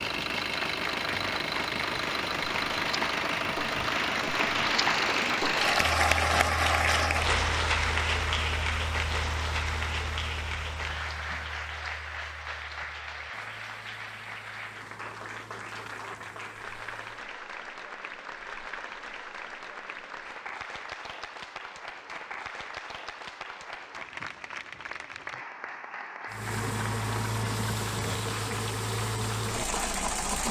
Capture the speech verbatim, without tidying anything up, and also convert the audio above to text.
(no speech)